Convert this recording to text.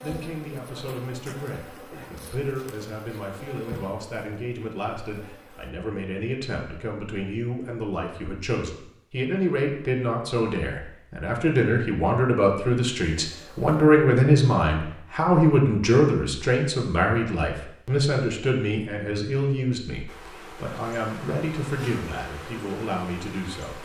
Then came the episode of Mr. Gray. Bitter as have been my feelings whilst that engagement lasted, I never made any attempt to come between you and the life you had chosen. He at any rate did not so dare, and after dinner he wandered about through the streets, wondering within his mind how he would endure the restraints of married life. He misunderstood me and has ill-used me, but I am ready to forgive that if he will allow me to do so.